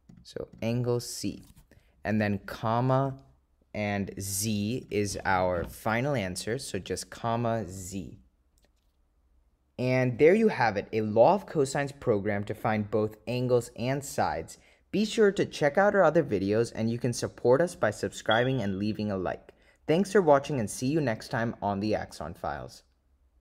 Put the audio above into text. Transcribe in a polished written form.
So angle C. And then comma and Z is our final answer. So just comma Z. And there you have it, a law of cosines program to find both angles and sides. Be sure to check out our other videos, and you can support us by subscribing and leaving a like. Thanks for watching, and see you next time on the Axon Files.